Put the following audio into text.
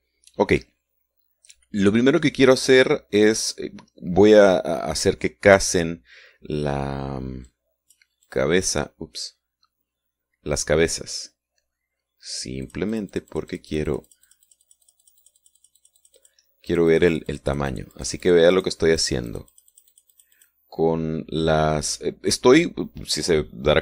Ok. Lo primero que quiero hacer es, voy a hacer que casen la cabeza, las cabezas. Simplemente porque quiero ver el tamaño. Así que vea lo que estoy haciendo. Con las... si se dará